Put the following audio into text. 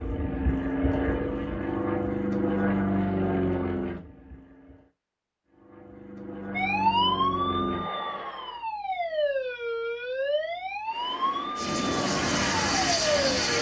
(no speech)